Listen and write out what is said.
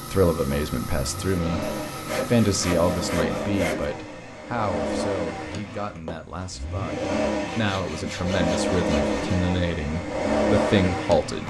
thrill of amazement passed through me. Fantasy all this might be, but how, if so, had he gotten that last spot? Now it was a tremendous rhythmic cannonading. The thing halted,